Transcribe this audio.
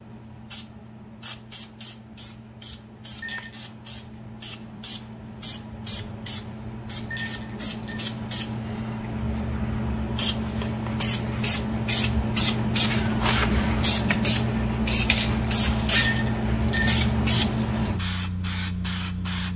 (no speech)